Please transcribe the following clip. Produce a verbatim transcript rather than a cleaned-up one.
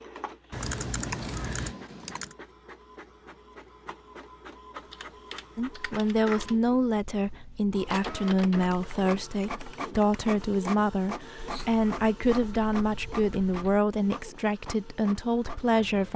When there was no letter in the afternoon mail Thursday, daughter to his mother, and I could have done much good in the world and extracted untold pleasure from